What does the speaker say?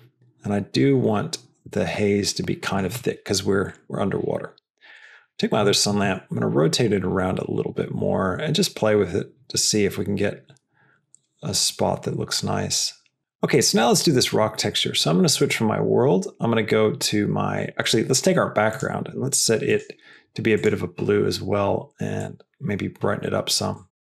And I do want the haze to be kind of thick because we're underwater. Take my other sun lamp. I'm going to rotate it around a little bit more and just play with it to see if we can get a spot that looks nice. Okay, so now let's do this rock texture. So I'm going to switch from my world. I'm going to go to my, actually, let's take our background and let's set it to be a bit of a blue as well and maybe brighten it up some.